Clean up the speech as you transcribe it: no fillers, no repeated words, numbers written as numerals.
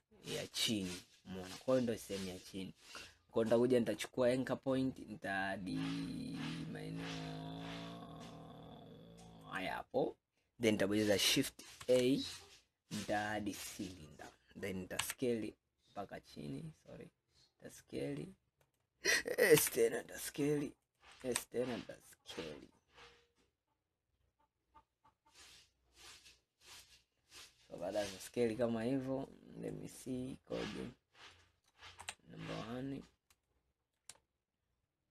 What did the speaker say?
ya chini. Umeona? Kwa hiyo ndio sehemu ya chini. Kwa nitakuja nitachukua anchor point, nitadi maeneo haya hapo. Then nitabonyeza shift A, nitadi cylinder. Then nita scale mpaka chini, nita scale. Tena nita scale. So baada ya scale kama hivyo, let me see code number 1.